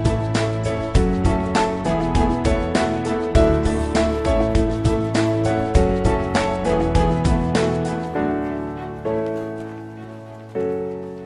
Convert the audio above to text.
(no speech)